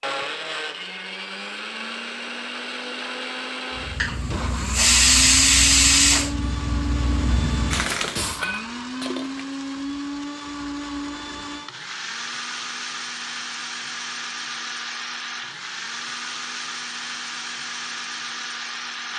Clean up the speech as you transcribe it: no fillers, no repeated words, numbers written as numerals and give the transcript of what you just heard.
(no speech)